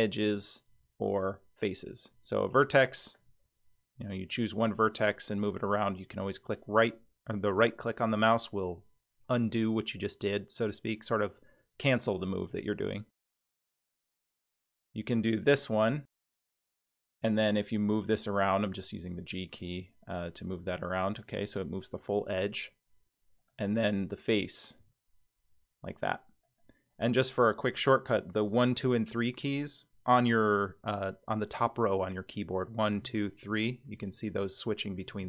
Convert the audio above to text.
edges or faces. So a vertex, you know, you choose one vertex and move it around. You can always click right, or the right click on the mouse will undo what you just did, so to speak, sort of cancel the move that you're doing. You can do this one, and then if you move this around, I'm just using the G key to move that around. Okay, so it moves the full edge, and then the face like that. And just for a quick shortcut, the 1, 2, and 3 keys on your on the top row on your keyboard, 1, 2, 3, you can see those switching between